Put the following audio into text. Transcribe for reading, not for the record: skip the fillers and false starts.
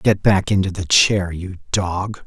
Get back into the chair, you dog.